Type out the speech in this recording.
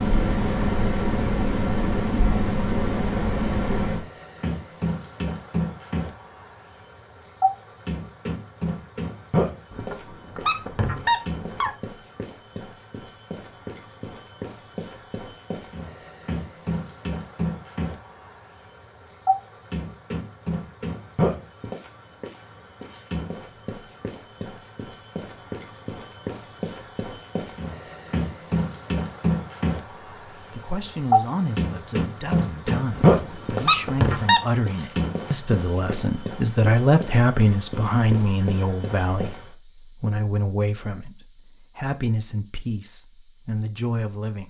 The question was on his lips 12 times, but he shrank from uttering it. The rest of the lesson is that I left happiness behind me in the old valley when I went away from it. Happiness and peace and the joy of living.